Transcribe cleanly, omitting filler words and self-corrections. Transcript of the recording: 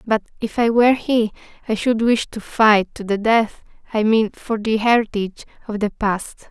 But if I were he, I should wish to fight to the death, I mean for the heritage of the past.